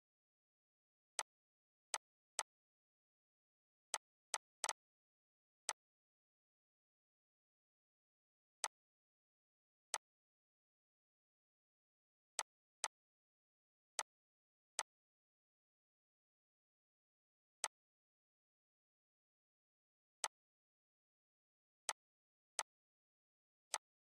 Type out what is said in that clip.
(no speech)